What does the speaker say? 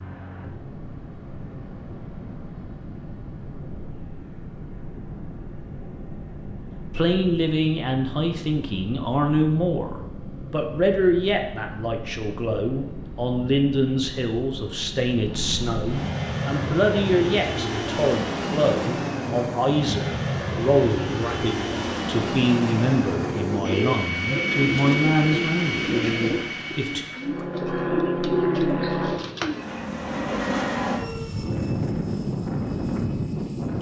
Plain living and high thinking are no more, but redder yet that light shall glow on Linden's hills of stained snow, and bloodier yet the torrent flow of Iser roll rapidly, to be remembered in my line till my man is rounded. If